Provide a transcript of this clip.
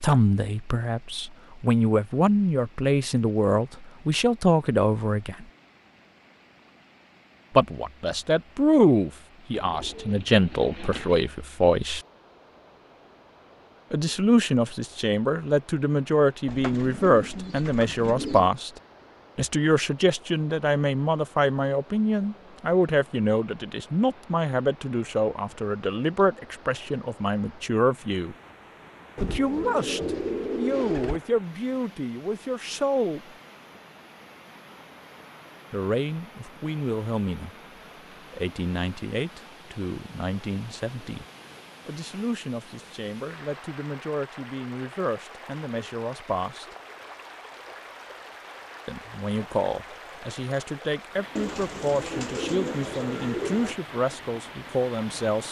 Someday, perhaps, when you have won your place in the world, we shall talk it over again." "But what does that prove?" he asked in a gentle, persuasive voice. A dissolution of this chamber led to the majority being reversed, and the measure was passed. As to your suggestion that I may modify my opinion, I would have you know that it is not my habit to do so after a deliberate expression of my mature view." "But you must! You, with your beauty, with your soul!" The Reign of Queen Wilhelmina, 1898 to 1917. A dissolution of this chamber led to the majority being reversed, and the measure was passed. "When you call, as he has to take every precaution to shield me from the intrusive rascals who call themselves